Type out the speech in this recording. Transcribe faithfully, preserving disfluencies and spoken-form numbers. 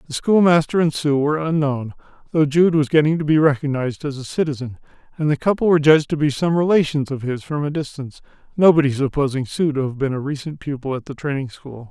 The schoolmaster and Sue were unknown, though Jude was getting to be recognized as a citizen, and the couple were judged to be some relations of his from a distance, nobody supposing Sue to have been a recent pupil at the training school.